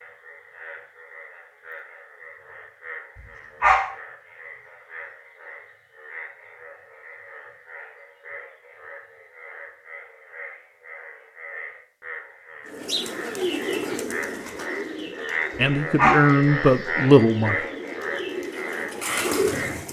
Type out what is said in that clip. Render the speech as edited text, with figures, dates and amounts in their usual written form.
And you could earn but little money.